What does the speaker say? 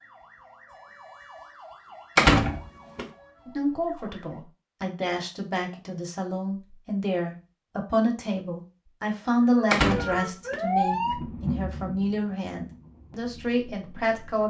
Uncomfortable, I dashed back into the salon, and there, upon a table, I found a letter addressed to me in her familiar hand. Industry and practical